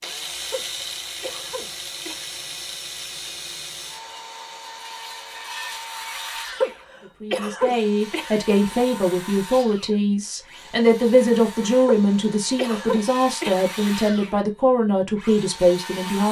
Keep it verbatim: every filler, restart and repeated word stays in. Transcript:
The previous day had gained favour with the authorities, and that the visit of the jurymen to the scene of the disaster had been intended by the coroner to predispose them into